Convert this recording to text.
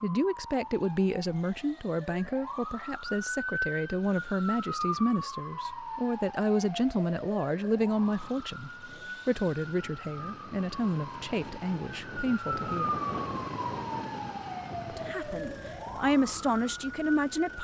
Did you expect it would be as a merchant or a banker, or perhaps as secretary to one of Her Majesty's ministers, or that I was a gentleman at large living on my fortune?" retorted Richard Hare, in a tone of chafed anguish, painful to hear. "What happened? I am astonished you can imagine it